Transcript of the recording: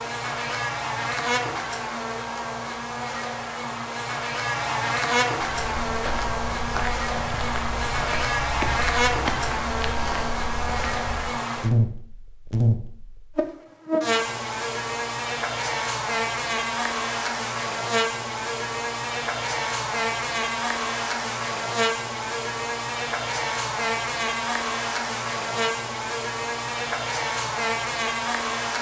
(no speech)